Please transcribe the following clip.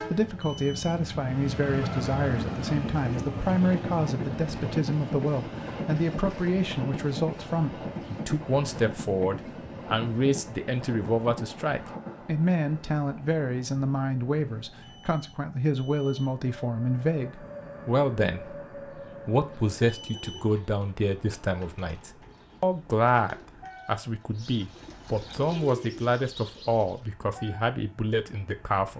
The difficulty of satisfying these various desires at the same time is the primary cause of the despotism of the will, and the appropriation which results from it. He took one step forward and raised the empty revolver to strike. In man, talent varies and the mind wavers. Consequently, his will is multiform and vague. Well then, what possessed you to go down there this time of night? All glad as we could be, but Tom was the gladdest of all because he had a bullet in the car for